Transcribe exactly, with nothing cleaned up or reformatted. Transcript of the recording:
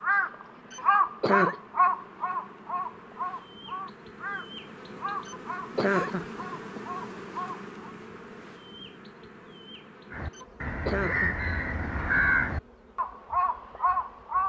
(no speech)